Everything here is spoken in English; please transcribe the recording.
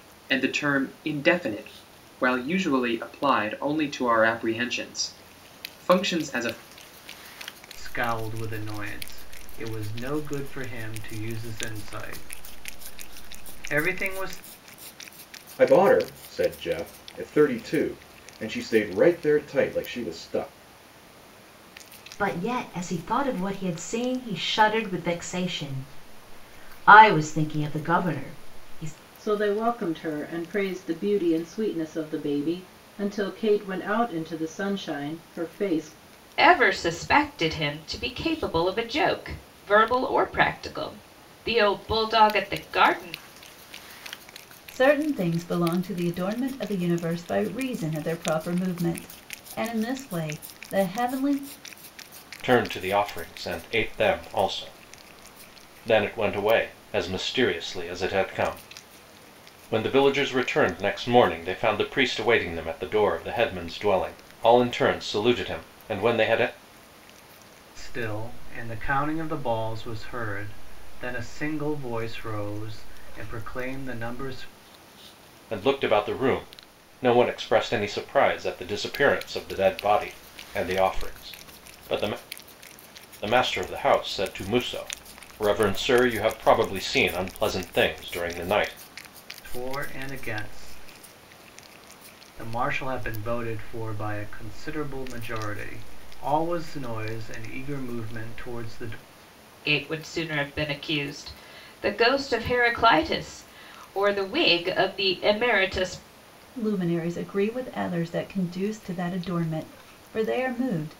and the term indefinite, while usually applied only to our apprehensions, functions as a scowled with annoyance. It was no good for him to use his insight. Everything was... I bought her, said Jeff, at 32, and she stayed right there tight like she was stuck. But yet, as he thought of what he had seen, he shuddered with vexation. I was thinking of the governor. So they welcomed her and praised the beauty and sweetness of the baby, until Kate went out into the sunshine, her face... Ever suspected him to be capable of a joke, verbal or practical. The old bulldog at the garden. Certain things belong to the adornment of the universe by reason of their proper movement, and in this way the heavenly turned to the offerings and ate them also. Then it went away, as mysteriously as it had come. When the villagers returned next morning, they found the priest awaiting them at the door of the headman's dwelling. All in turn saluted him, and when they had still, and the counting of the balls was heard, then a single voice rose and proclaimed the numbers, and looked about the room. No one expressed any surprise at the disappearance of the dead body and the offerings. But the master of the house said to Musso, Reverend Sir, you have probably seen unpleasant things during the night. For and against. The marshal had been voted for by a considerable majority. All was noise and eager movement towards the door. It would sooner have been accused. The ghost of Heraclitus, or the wig of the emeritus. Luminaries agree with others that conduce to that adornment, for they are moved